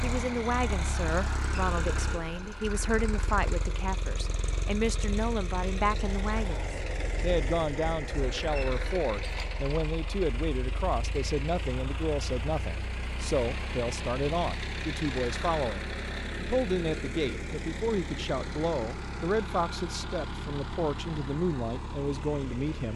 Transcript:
He was in the wagon, sir, Ronald explained. He was hurt in the fight with the Kaffirs, and Mr. Nolan brought him back in the wagon. They had gone down to a shallower ford, and when they two had waded across, they said nothing and the girl said nothing. So, Hale started on, the two boys following. He pulled in at the gate, but before he could shout "blow," the Red Fox had stepped from the porch into the moonlight and was going to meet him.